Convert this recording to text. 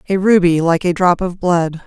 a ruby like a drop of blood.